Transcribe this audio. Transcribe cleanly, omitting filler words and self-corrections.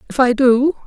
If I do,